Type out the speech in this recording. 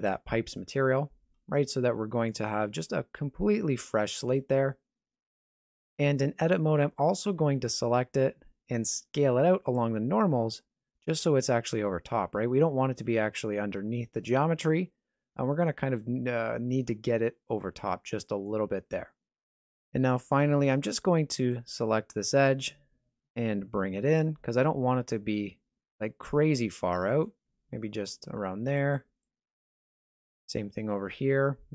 that pipes material, right? So that we're going to have just a completely fresh slate there. And in edit mode, I'm also going to select it and scale it out along the normals just so it's actually over top, right? We don't want it to be actually underneath the geometry. And we're going to kind of need to get it over top just a little bit there. And now finally, I'm just going to select this edge and bring it in because I don't want it to be like crazy far out. Maybe just around there. Same thing over here.